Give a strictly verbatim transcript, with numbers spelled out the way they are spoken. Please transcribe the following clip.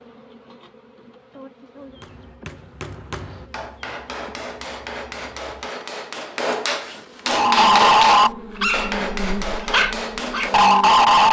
Torch is already